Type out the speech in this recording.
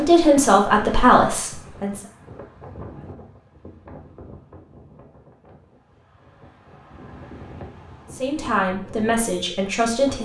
presented himself at the palace and said, at the same time, the message entrusted to